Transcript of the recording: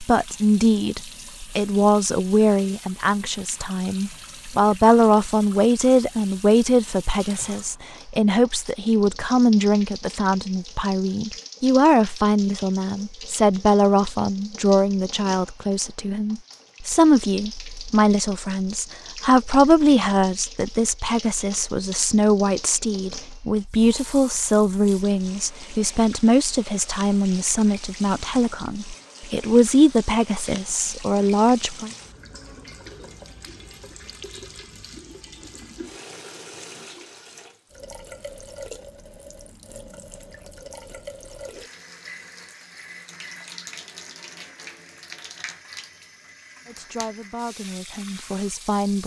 But indeed, it was a weary and anxious time, while Bellerophon waited and waited for Pegasus, in hopes that he would come and drink at the fountain of Pirene. "You are a fine little man," said Bellerophon, drawing the child closer to him. "Some of you, my little friends, have probably heard that this Pegasus was a snow-white steed with beautiful silvery wings, who spent most of his time on the summit of Mount Helicon. It was either Pegasus or a large white... drive a bargain with him for his fine